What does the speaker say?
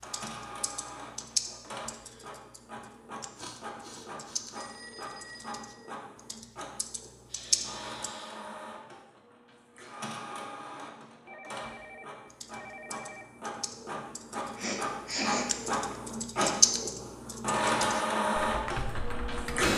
(no speech)